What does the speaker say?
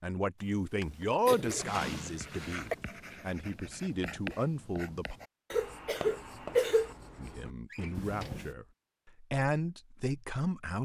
And what do you think your disguise is to be? And he proceeded to unfold the him in rapture. And they come out